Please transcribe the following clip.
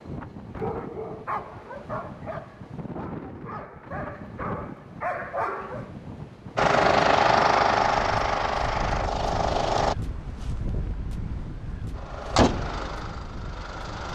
(no speech)